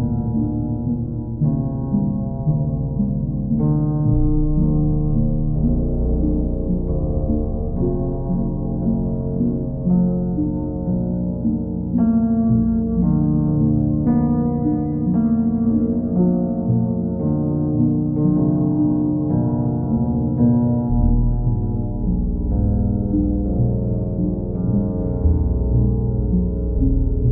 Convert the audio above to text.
(no speech)